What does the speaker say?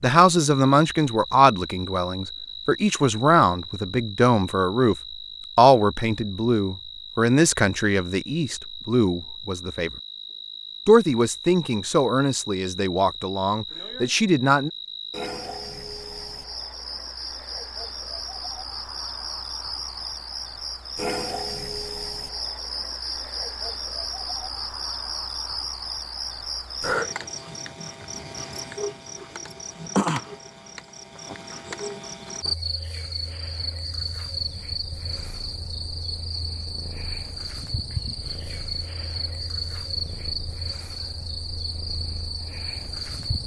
The houses of the Munchkins were odd-looking dwellings, for each was round with a big dome for a roof. All were painted blue, for in this country of the East, blue was the favorite. Dorothy was thinking so earnestly as they walked along that she did not know.